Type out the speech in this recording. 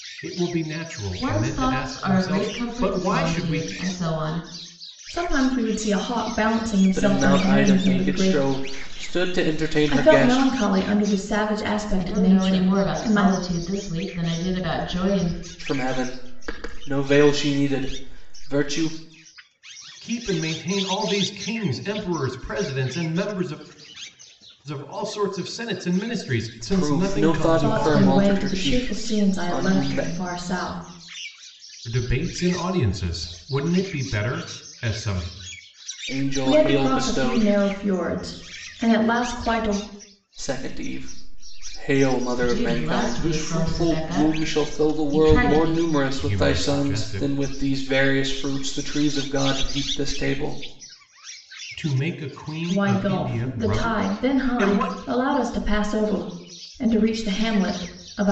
It will be natural for men to ask themselves, but why should we? And so on. Sometimes we would see a hawk balancing himself on the green of the great. Stood to entertain her guest. I felt melancholy under the savage aspect of nature. I know any more about solitude this week than I did about joy and... From heaven. No veil she needed. Virtue. Keep and maintain all these kings, emperors, presidents, and members of all sorts of senates and ministries, since nothing no thought of firm altered her cheek. The scenes I had left from far south. Debates in audiences. Wouldn't it be better, as some angel hail bestowed? We had to cross a few narrow fjords. And at last quite a... Second Eve. Hail, Mother of Mankind, whose fruitful womb shall fill the world more numerous with thy sons than with these various fruits the trees of God heap this table. To make a queen of India, the tide, then high, allowed us to pass over and to reach the hamlet